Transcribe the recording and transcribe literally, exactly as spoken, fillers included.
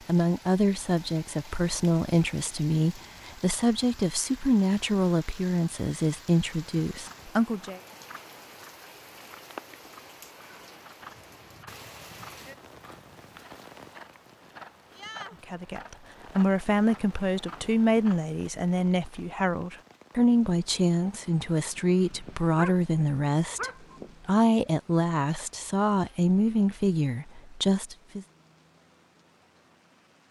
Among other subjects of personal interest to me, the subject of supernatural appearances is introduced. Uncle Jay. Cathcart, and were a family composed of two maiden ladies and their nephew Harold. Turning by chance into a street broader than the rest, I at last saw a moving figure just